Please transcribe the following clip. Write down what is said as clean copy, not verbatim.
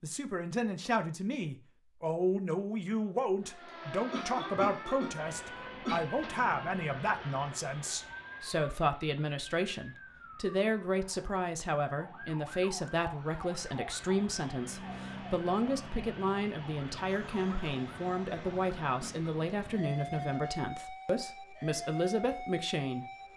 The superintendent shouted to me, "Oh, no, you won't. Don't talk about protest. I won't have any of that nonsense." So thought the administration. To their great surprise, however, in the face of that reckless and extreme sentence, the longest picket line of the entire campaign formed at the White House in the late afternoon of November 10th. Miss Elizabeth McShane.